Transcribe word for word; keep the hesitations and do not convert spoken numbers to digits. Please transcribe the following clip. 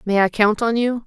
May I count on you?